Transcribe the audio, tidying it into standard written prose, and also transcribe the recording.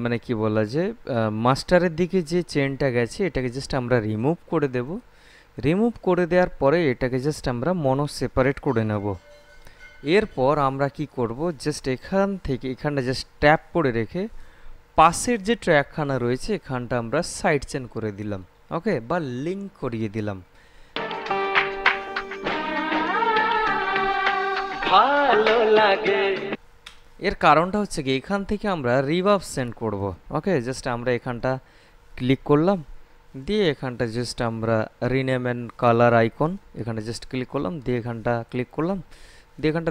মানে কি বলা যায় মাস্টারের দিকে যে চেনটা গেছে এটাকে জাস্ট আমরা রিমুভ করে দেব। রিমুভ করে দেওয়ার পরে এটাকে জাস্ট আমরা মনো সেপারেট করে নেব। এরপর আমরা কি করব, জাস্ট এখান থেকে এখানটা জাস্ট ট্যাপ করে রেখে পাশের যে ট্র্যাকখানা রয়েছে এখানটা আমরা সাইড চেন করে দিলাম, ওকে, বা লিঙ্ক করিয়ে দিলাম। ভালো লাগে। এর কারণটা হচ্ছে কি এখান থেকে আমরা রিভার্ব সেন্ড করব, ওকে। জাস্ট আমরা এখানটা ক্লিক করলাম, দিয়ে এখানটা জাস্ট আমরা রিনেম এন্ড কালার আইকন এখানটা জাস্ট ক্লিক করলাম, দিয়ে এখানটা ক্লিক করলাম, দিয়ে এখানটা